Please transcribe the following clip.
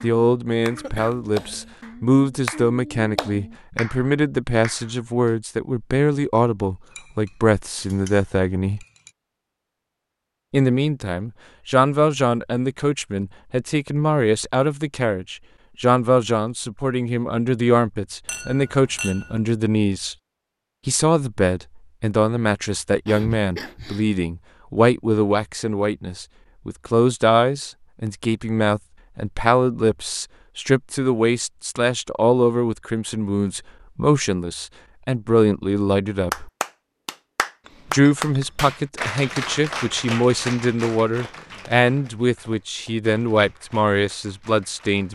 The old man's pallid lips moved as though mechanically, and permitted the passage of words that were barely audible, like breaths in the death agony. In the meantime, Jean Valjean and the coachman had taken Marius out of the carriage, Jean Valjean supporting him under the armpits and the coachman under the knees. He saw the bed, and on the mattress that young man, bleeding, white with a waxen whiteness, with closed eyes and gaping mouth and pallid lips, stripped to the waist, slashed all over with crimson wounds, motionless and brilliantly lighted up. Drew from his pocket a handkerchief which he moistened in the water, and with which he then wiped Marius's blood-stained